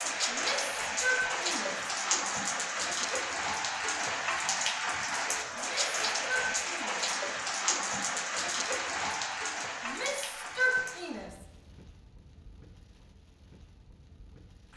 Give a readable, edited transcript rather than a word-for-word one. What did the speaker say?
(no speech)